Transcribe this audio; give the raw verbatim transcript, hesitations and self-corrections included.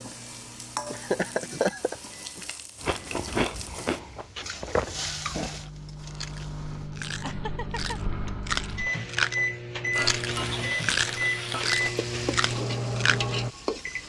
(no speech)